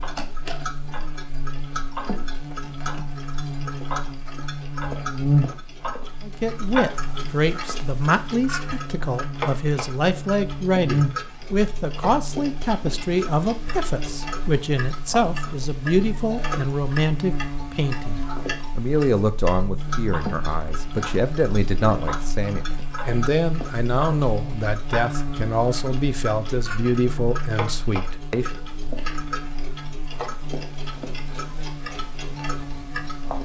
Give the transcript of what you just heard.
Get Wit drapes the motley spectacle of his lifelike writing with the costly tapestry of a preface, which in itself is a beautiful and romantic painting. Amelia looked on with fear in her eyes, but she evidently did not like to say anything. And then I now know that death can also be felt as beautiful and sweet.